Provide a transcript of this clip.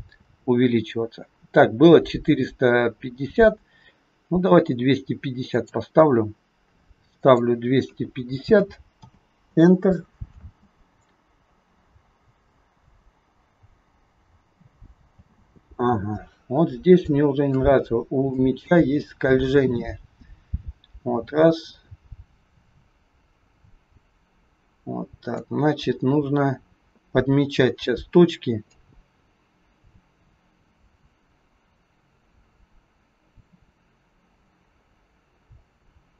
увеличиваться. Так, было 450. Ну, давайте 250 поставлю. Ставлю 250. Enter. Ага. Вот здесь мне уже не нравится. У мяча есть скольжение. Вот, раз. Вот так. Значит, нужно подмечать сейчас точки.